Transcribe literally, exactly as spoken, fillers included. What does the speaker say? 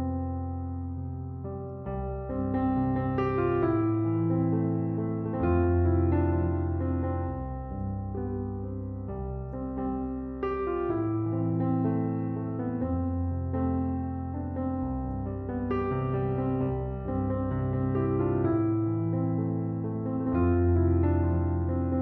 (no speech)